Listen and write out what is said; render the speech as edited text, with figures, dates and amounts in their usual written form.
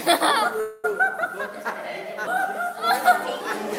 (no speech)